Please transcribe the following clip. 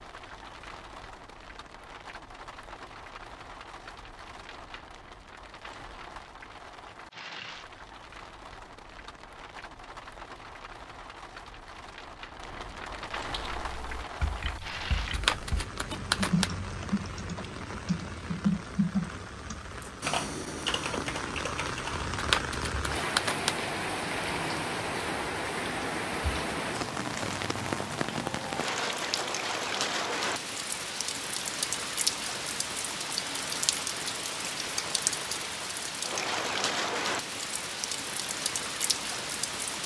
(no speech)